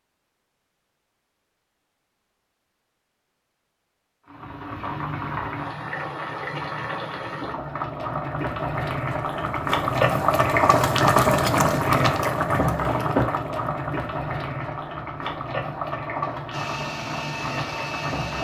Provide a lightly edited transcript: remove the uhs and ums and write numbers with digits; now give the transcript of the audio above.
(no speech)